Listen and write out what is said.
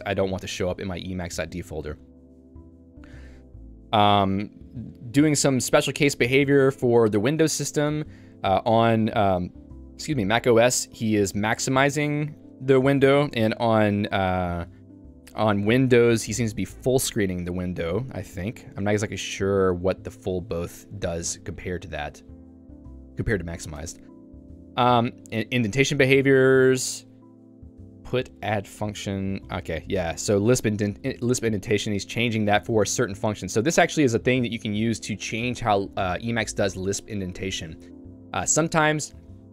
I don't want to show up in my emacs.d folder. Doing some special case behavior for the Windows system on Mac OS. He is maximizing the window, and on Windows he seems to be full screening the window. I think I'm not exactly sure what the full both does compared to maximized. Indentation behaviors. Put add function. Okay, yeah. So Lisp indentation, he's changing that for certain functions. So this actually is a thing that you can use to change how Emacs does Lisp indentation. Sometimes